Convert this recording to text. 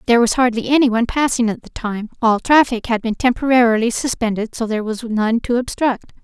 There was hardly anyone passing at the time. All traffic had been temporarily suspended, so there was none to obstruct.